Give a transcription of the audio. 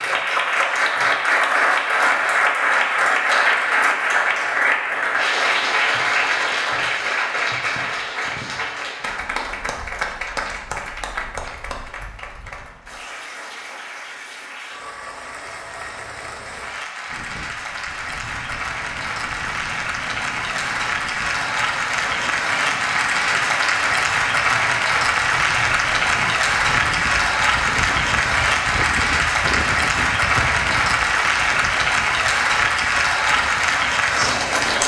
(no speech)